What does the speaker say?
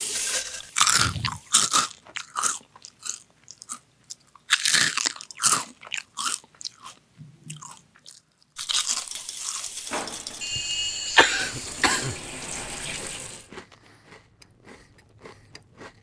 (no speech)